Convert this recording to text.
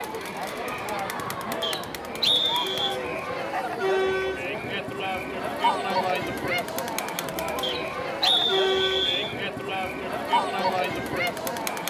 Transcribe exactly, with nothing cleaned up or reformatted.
(no speech)